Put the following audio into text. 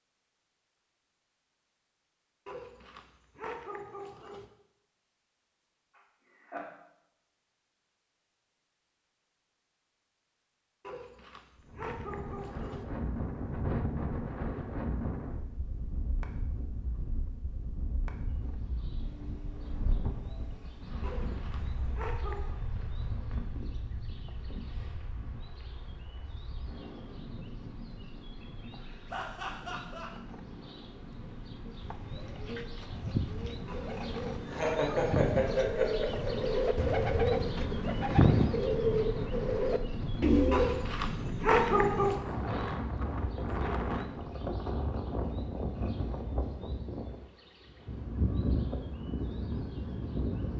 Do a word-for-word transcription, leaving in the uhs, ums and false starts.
(no speech)